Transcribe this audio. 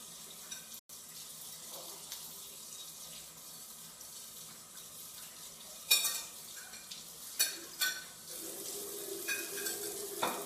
(no speech)